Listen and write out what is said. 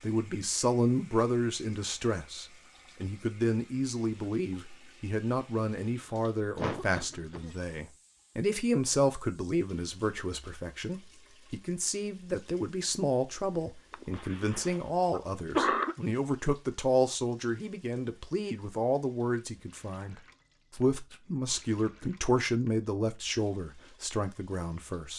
They would be sullen brothers in distress, and he could then easily believe he had not run any farther or faster than they. And if he himself could believe in his virtuous perfection, he conceived that there would be small trouble in convincing all others. When he overtook the tall soldier, he began to plead with all the words he could find. Swift, muscular contortion made the left shoulder strike the ground first.